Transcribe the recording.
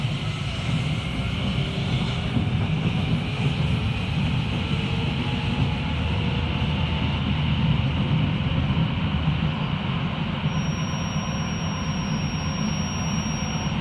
(no speech)